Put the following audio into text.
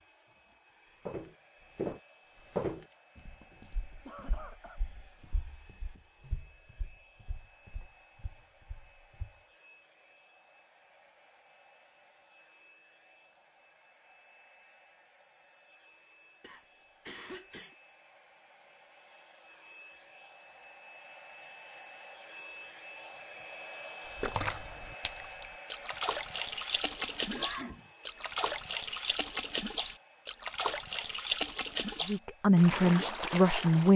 Unentrenched Russian